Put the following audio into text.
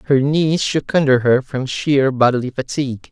Her knees shook under her from sheer bodily fatigue.